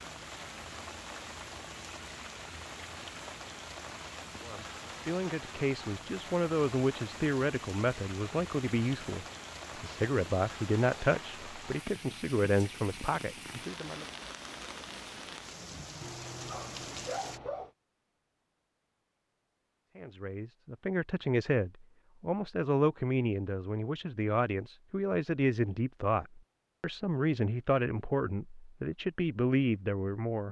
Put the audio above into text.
Feeling that the case was just one of those in which his theoretical method was likely to be useful. The cigarette box he did not touch, but he took some cigarette ends from his pocket and threw them on the... Hands raised, a finger touching his head, almost as a low comedian does when he wishes the audience to realize that he is in deep thought. For some reason he thought it important that it should be believed there were more.